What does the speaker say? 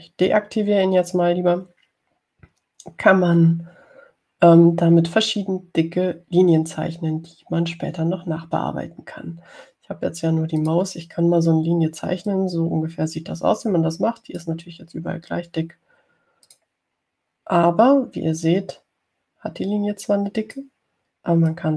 ich deaktiviere ihn jetzt mal lieber, kann man damit verschieden dicke Linien zeichnen, die man später noch nachbearbeiten kann. Ich habe jetzt ja nur die Maus, ich kann mal so eine Linie zeichnen, so ungefähr sieht das aus, wenn man das macht. Die ist natürlich jetzt überall gleich dick. Aber, wie ihr seht, hat die Linie zwar eine Dicke, aber man kann